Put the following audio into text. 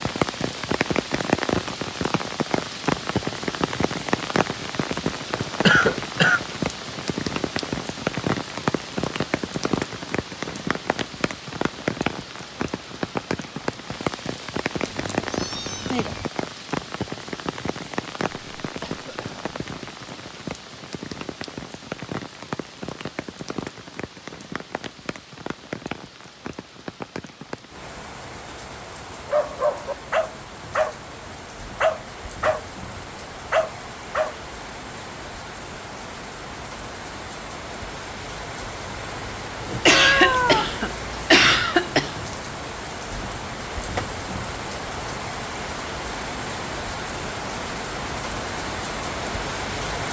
Mira.